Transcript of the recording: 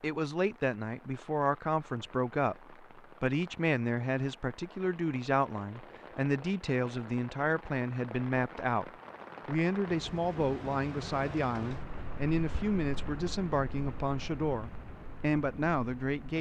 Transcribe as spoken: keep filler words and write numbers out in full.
It was late that night before our conference broke up, but each man there had his particular duties outlined, and the details of the entire plan had been mapped out. We entered a small boat lying beside the island, and in a few minutes were disembarking upon Chador, and but now the great gate